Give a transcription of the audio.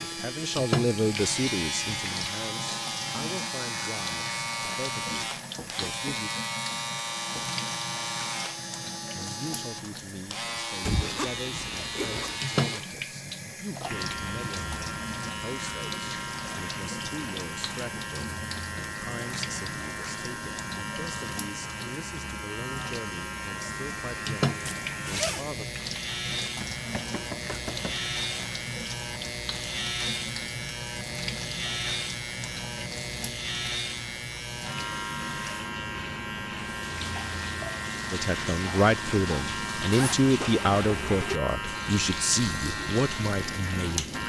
Heaven shall deliver the suitors into my hands. I will find jobs, both of you, will give you them. And you shall be to me as your brothers and friends and relatives. You killed many of them, those days, and it was 2 years stratagem, and times the city was taken. And first of these, Ulysses took a long journey and still quite young, when his father died. It had gone right through them, and into the outer courtyard. You should see what might be made